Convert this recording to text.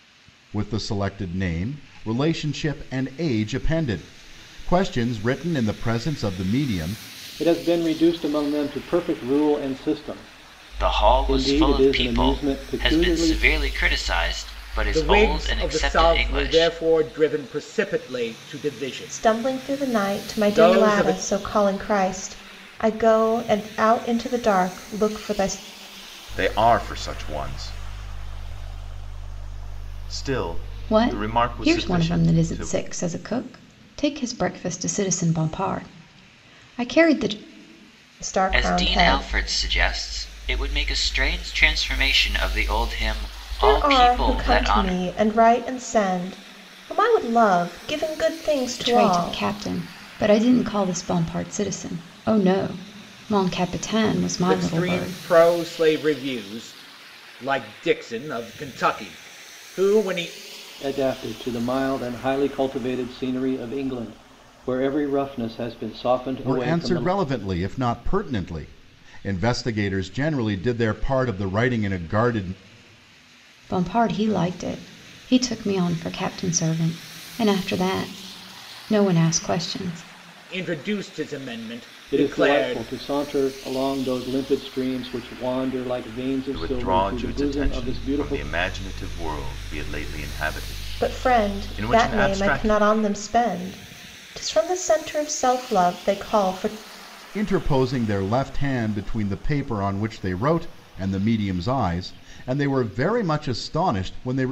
with the selected name, relationship, and age appended. Questions written in the presence of the medium. It has been reduced among them to perfect rule and system. The hall was full of people, has been severely criticized, but is old and accepted English. Were therefore driven precipitately to division. Stumbling through the night to my daily lattice, so calling Christ, I go and out into the dark look for thy. They are for such ones. Still, what? The remark was Here's one of them that isn't sick, says a cook. Take his breakfast to Citizen Bompard. I carried the star-crowned head. As Dean Alford suggests, it would make a strange transformation of the old hymn, All people that honor. There are who come to me and write and send, whom I would love, giving good things to all. To the captain, but I didn't call this Bompard citizen. Oh no, Mon Capitaine was my little bird. Extreme pro-slavery views, like Dixon of Kentucky, who, when he adapted to the mild and highly cultivated scenery of England, where every roughness has been softened away, were answered relevantly, if not pertinently. Investigators generally did their part of the writing in a guarded. Bompard, he liked it. He took me on for captain servant, and after that, no one asked questions. Introduced his amendment. It is delightful to saunter along those limpid streams which wander like veins of silver through the bosom of this beautiful, the imaginative world we had lately inhabited. But friend, that name I cannot on them spend. 'Tis from the centre of self-love they call for. Interposing their left hand between the paper on which they wrote and the medium's eyes, and they were very much astonished when they